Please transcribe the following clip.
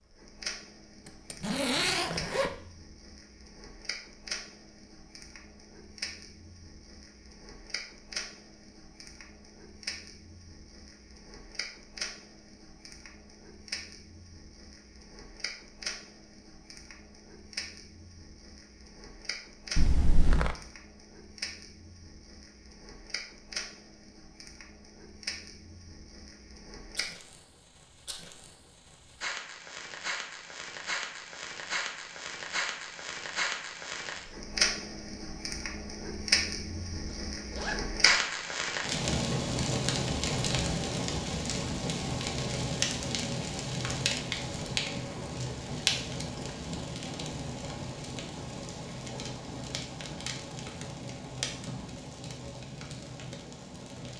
(no speech)